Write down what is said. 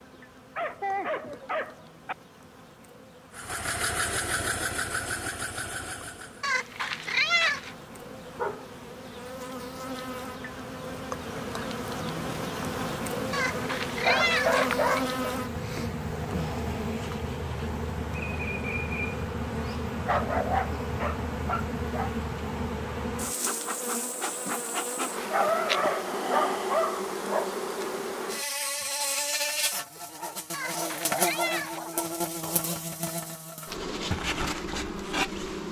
(no speech)